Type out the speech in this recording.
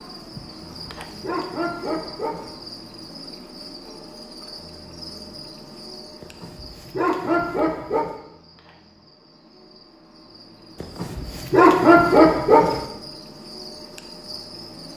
(no speech)